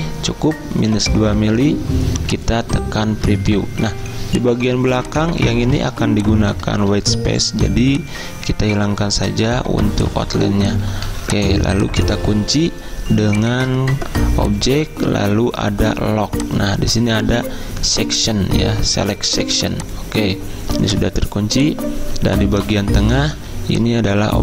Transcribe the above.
cukup minus 2 mili, kita tekan preview. Nah, di bagian belakang yang ini akan digunakan white space, jadi kita hilangkan saja untuk outline-nya. Oke, lalu kita kunci dengan objek, lalu ada lock. Nah, di sini ada section ya, select section. Oke, ini sudah terkunci, dan di bagian tengah ini adalah